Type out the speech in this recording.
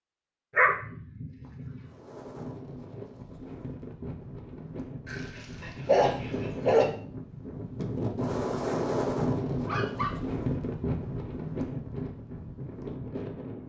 (no speech)